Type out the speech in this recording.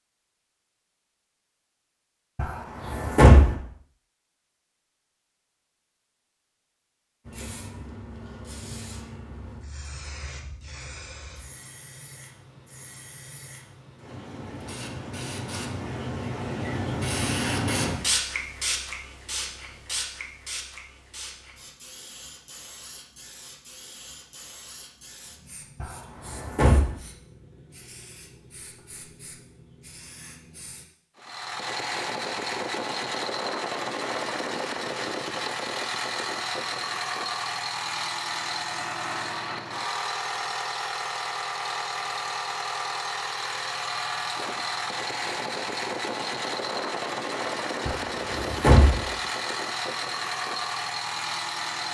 (no speech)